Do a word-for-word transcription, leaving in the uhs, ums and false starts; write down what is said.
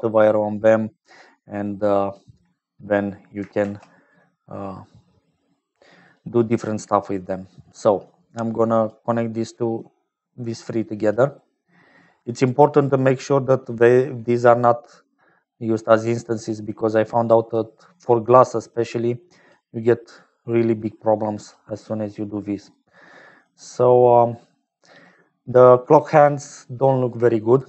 the wire on them, and uh, then you can uh, do different stuff with them. So I'm gonna connect these two, these three together. It's important to make sure that they, these are not used as instances, because I found out that for glass especially, you get really big problems as soon as you do this. So um, the clock hands don't look very good.